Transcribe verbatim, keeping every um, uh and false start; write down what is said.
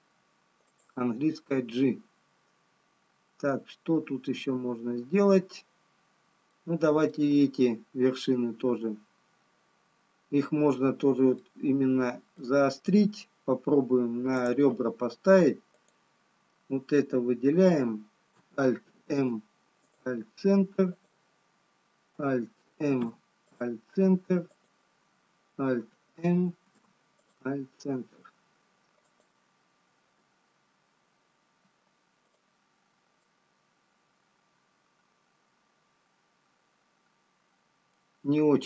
Английская G. Так, что тут еще можно сделать? Ну, давайте эти вершины тоже. Их можно тоже вот именно заострить. Попробуем на ребра поставить. Вот это выделяем. Alt-M, Alt-Center. Alt-M, Alt-Center. Alt-M, Alt-Center. Не очень